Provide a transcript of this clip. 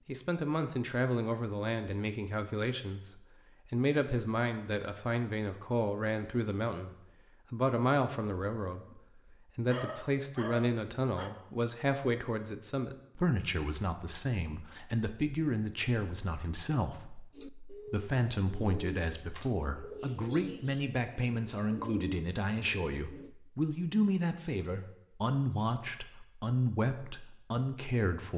He spent a month in traveling over the land and making calculations, and made up his mind that a fine vein of coal ran through the mountain, about a mile from the railroad, and that the place to run in a tunnel was halfway towards its summit. Furniture was not the same, and the figure in the chair was not himself. The phantom pointed as before. A great many back payments are included in it, I assure you. Will you do me that favor? Unwatched, unwept, uncared for.